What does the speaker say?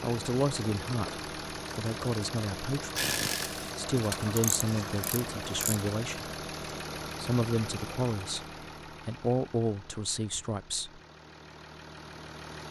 I was delighted in heart that our God is not our patron. Still I condemn some of them guilty to strangulation, some of them to the quarries, and all to receive stripes.